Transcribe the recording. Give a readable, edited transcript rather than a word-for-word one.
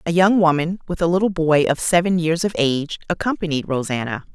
A young woman with a little boy of 7 years of age accompanied Rosanna.